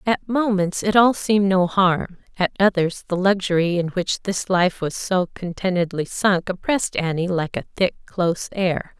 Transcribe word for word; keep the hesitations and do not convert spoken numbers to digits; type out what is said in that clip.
At moments it all seemed no harm. At others the luxury in which this life was so contentedly sunk oppressed Annie like a thick, close air.